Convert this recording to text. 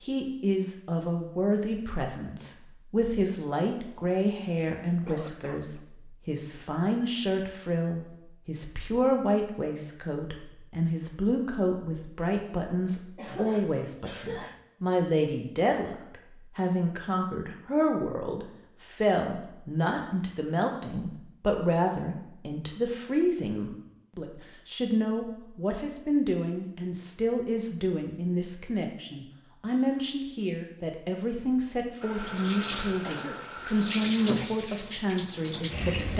He is of a worthy presence, with his light gray hair and whiskers, his fine shirt frill, his pure white waistcoat, and his blue coat with bright buttons always buttoned. My Lady Dedlock, having conquered her world, fell not into the melting, but rather into the freezing. Should know what has been doing and still is doing in this connection. I mention here that everything set forth in these pages concerning the Court of Chancery is substantial.